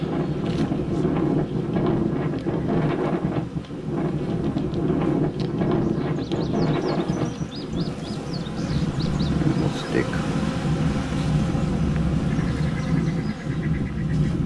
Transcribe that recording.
(no speech)